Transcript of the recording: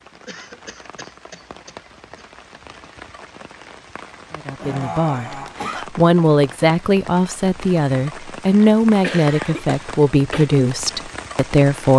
Up in the bar. One will exactly offset the other, and no magnetic effect will be produced. Therefore,